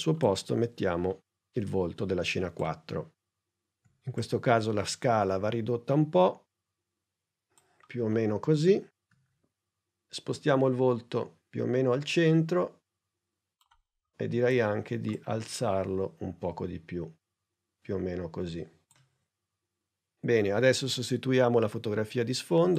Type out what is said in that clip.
suo posto mettiamo il volto della scena 4. In questo caso la scala va ridotta un po', più o meno così. Spostiamo il volto più o meno al centro e direi anche di alzarlo un poco di più o meno così. Bene, adesso sostituiamo la fotografia di sfondo.